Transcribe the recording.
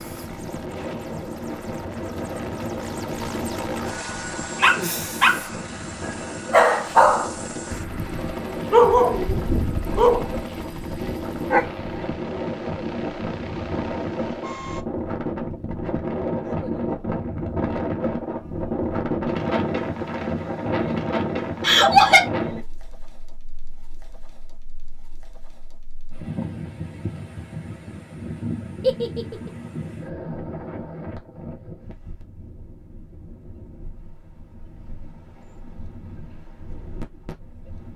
(no speech)